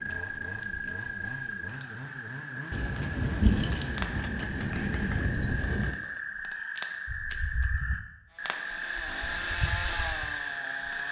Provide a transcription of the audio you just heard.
(no speech)